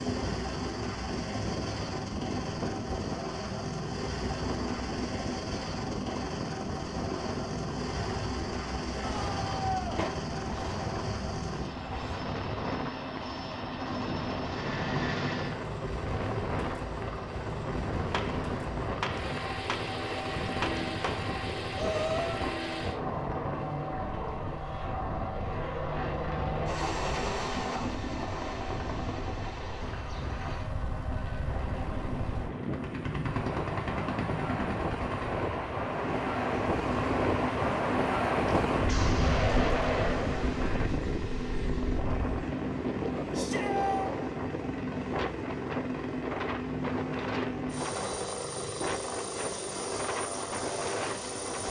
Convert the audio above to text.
(no speech)